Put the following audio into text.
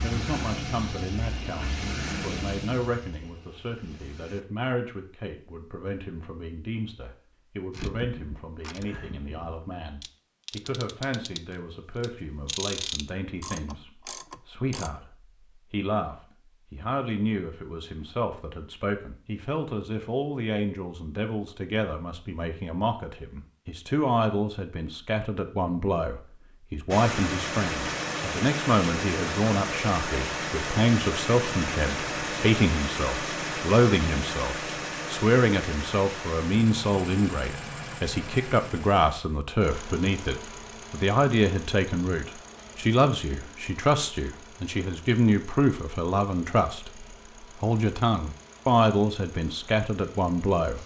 There was not much comfort in that counsel, for it made no reckoning with the certainty that if marriage with Kate would prevent him from being Deemster, it would prevent him from being anything in the Isle of Man. He could have fancied there was a perfume of lace and dainty things. "Sweetheart!" He laughed. He hardly knew if it was himself that had spoken. He felt as if all the angels and devils together must be making a mock at him. His two idols had been scattered at one blow, his wife and his friend. But the next moment he had drawn up sharply, with pangs of self-contempt, hating himself, loathing himself, swearing at himself for a mean-souled ingrate, as he kicked up the grass and the turf beneath it. But the idea had taken root. She loves you, she trusts you, and she has given you proof of her love and trust. Hold your tongue. Idols had been scattered at one blow.